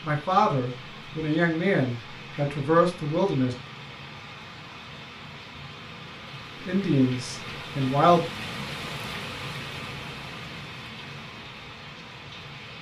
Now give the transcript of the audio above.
My father, when a young man, had traversed the wilderness. Indians and wild